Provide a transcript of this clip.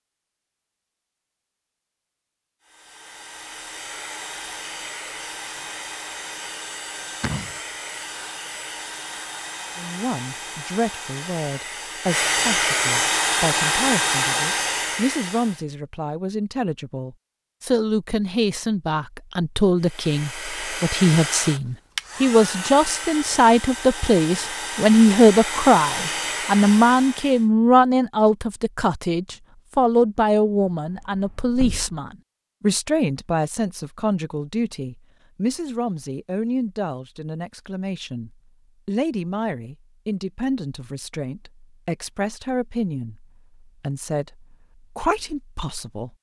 One dreadful word, as practical. By comparison to this, Mrs. Romsey's reply was intelligible. Sir Lucan hastened back and told the king what he had seen. He was just in sight of the place when he heard a cry, and a man came running out of the cottage, followed by a woman and a policeman. Restrained by a sense of conjugal duty, Mrs. Romsey only indulged in an exclamation. Lady Myrie, independent of restraint, expressed her opinion, and said, "Quite impossible."